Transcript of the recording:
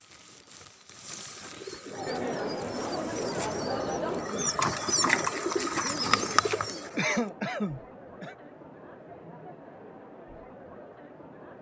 (no speech)